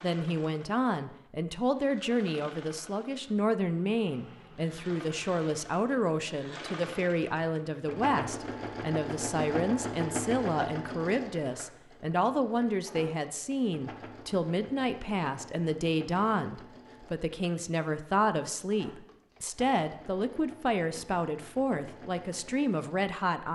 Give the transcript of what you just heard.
Then he went on and told their journey over the sluggish northern main and through the shoreless outer ocean to the fairy island of the west, and of the Sirens and Scylla and Charybdis, and all the wonders they had seen, till midnight passed and the day dawned. But the kings never thought of sleep. Instead, the liquid fire spouted forth like a stream of red-hot